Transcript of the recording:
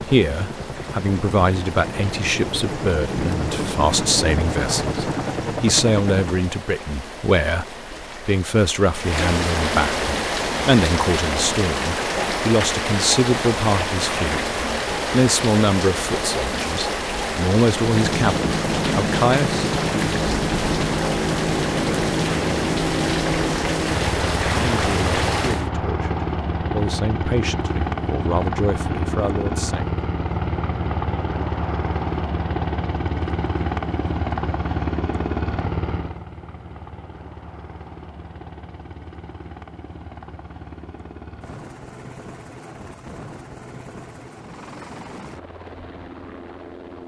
Here, having provided about 80 ships of burden and fast-sailing vessels, he sailed over into Britain, where, being first roughly handled in the battle, and then caught in the storm, he lost a considerable part of his fleet, no small number of foot soldiers, and almost all his cavalry. Alcaeus all the same patiently, or rather joyfully, for our Lord's sake.